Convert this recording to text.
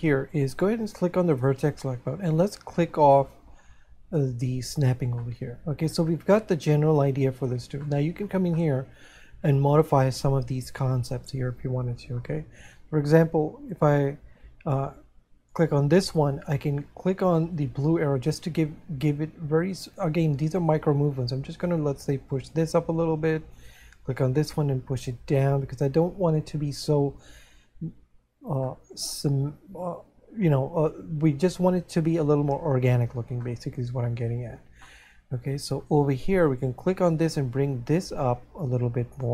here is go ahead and click on the vertex select mode, and let's click off the snapping over here. Okay, so we've got the general idea for this too. Now you can come in here and modify some of these concepts here if you wanted to. Okay, for example, if I click on this one, I can click on the blue arrow just to give it very, again, these are micro movements. I'm just going to, let's say, push this up a little bit, click on this one and push it down, because I don't want it to be so we just want it to be a little more organic looking, basically, is what I'm getting at. Okay, so over here we can click on this and bring this up a little bit more.